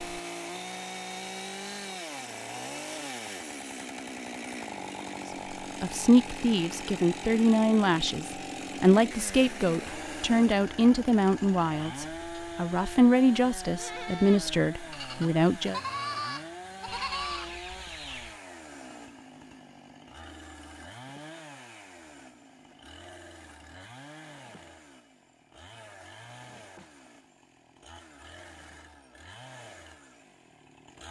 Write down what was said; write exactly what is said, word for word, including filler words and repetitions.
Of sneak thieves given thirty-nine lashes, and like the scapegoat, turned out into the mountain wilds, a rough and ready justice administered without judge.